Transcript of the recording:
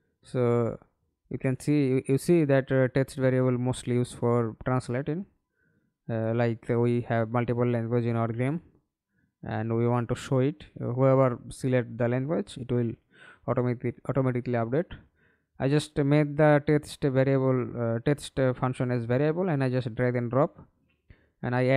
So you see that text variable mostly used for translating, like we have multiple language in our game and we want to show it. Whoever select the language, it will automatically update. I just made the text variable text function as variable, and I just drag and drop, and I